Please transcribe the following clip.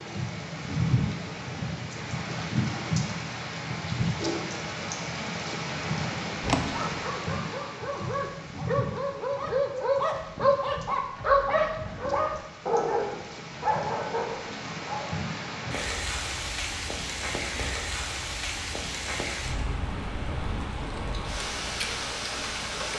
(no speech)